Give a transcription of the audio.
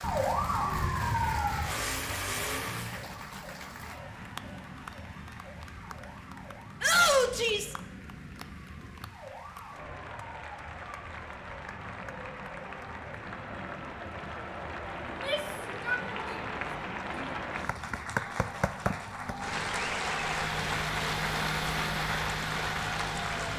Oh, jeez!